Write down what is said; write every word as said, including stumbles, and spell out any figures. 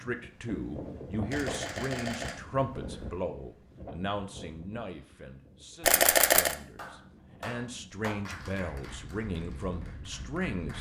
Trick two, you hear strange trumpets blow, announcing knife and scissors standards, and strange bells ringing from strings